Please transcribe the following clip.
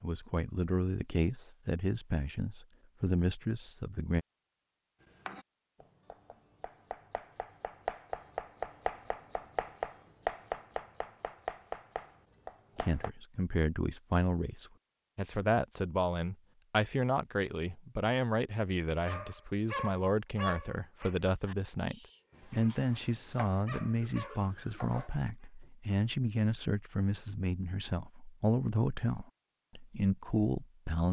It was quite literally the case that his passions for the mistress of the Grand Cantors compared to his final race. As for that, said Balin, I fear not greatly, but I am right heavy that I have displeased my lord King Arthur for the death of this knight. And then she saw that Maisie's boxes were all packed, and she began a search for Mrs. Maiden herself, all over the hotel. In cool, balanced